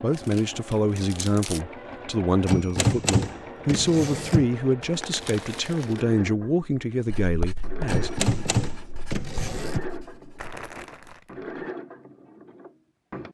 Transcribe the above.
Both managed to follow his example, to the wonderment of the footman, who saw the three who had just escaped a terrible danger walking together gaily as...